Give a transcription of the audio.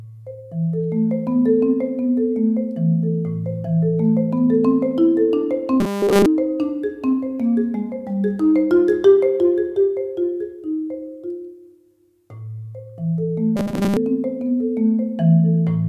(no speech)